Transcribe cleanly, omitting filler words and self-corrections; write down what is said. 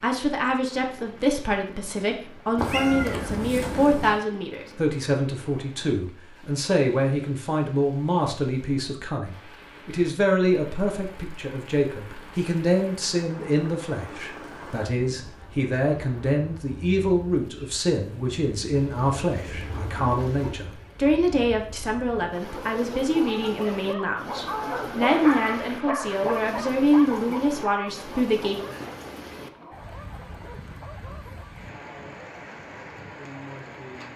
As for the average depth of this part of the Pacific, I'll inform you that it's a mere 4,000 metres. 37 to 42, and say where he can find a more masterly piece of cunning. It is verily a perfect picture of Jacob. He condemned sin in the flesh. That is, he there condemned the evil root of sin which is in our flesh, our carnal nature. During the day of December 11th, I was busy reading in the main lounge. Ned Land and Conseil were observing the luminous waters through the gate.